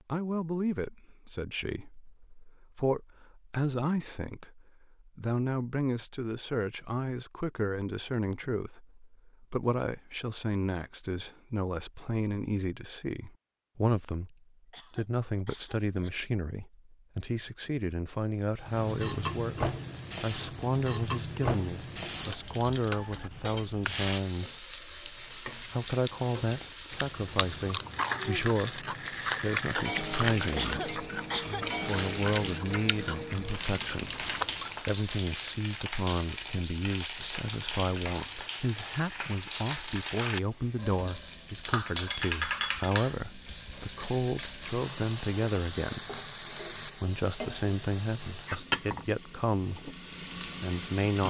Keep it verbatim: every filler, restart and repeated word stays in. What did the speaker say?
"I well believe it," said she, "for, as I think, thou now bringest to the search eyes quicker in discerning truth. But what I shall say next is no less plain and easy to see." One of them did nothing but study the machinery, and he succeeded in finding out how it was worked. "I squander what is given me, a squanderer with a thousand hands. How could I call that sacrificing? To be sure, there is nothing surprising in this, for in a world of need and imperfection, everything is seized upon that can be used to satisfy want." His hat was off before he opened the door, his comforter too. However, the cold drove them together again, when just the same thing happened. It yet comes, and may not